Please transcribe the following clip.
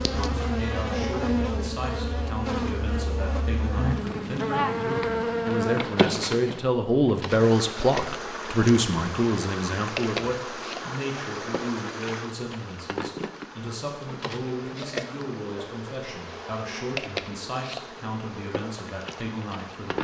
Et je decided to tell him the events of that fateful night from beginning to end. It was therefore necessary to tell the whole of Beryl's plot, to produce Michael as an example of what nature can do with all her sentences, and to supplement the whole with Mrs. Gilroy's confession, without a short and concise account of the events of that fatal night for the